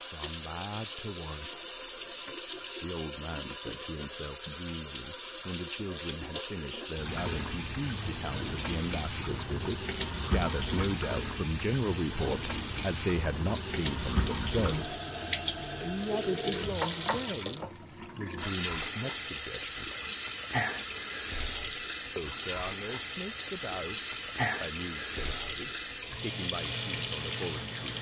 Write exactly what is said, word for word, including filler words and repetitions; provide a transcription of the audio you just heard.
from bad to worse. The old man said to himself dreamily, when the children had finished their relic and seized account of the ambassador's visit, gathered no doubt from general report, as they had not seen him themselves. "Rather the wrong way," was Bruno's next suggestion. "Closer on earth makes the doubt," I mused aloud, taking my seat on the forward seat